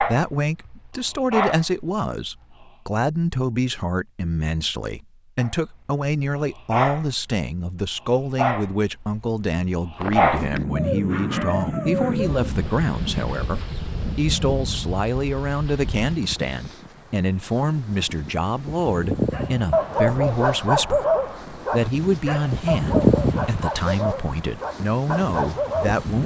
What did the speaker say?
That wink, distorted as it was, gladdened Toby's heart immensely, and took away nearly all the sting of the scolding with which Uncle Daniel greeted him when he reached home. Before he left the grounds, however, he stole slyly around to the candy stand and informed Mr. Job Lord, in a very hoarse whisper, that he would be on hand at the time appointed. "No, that won't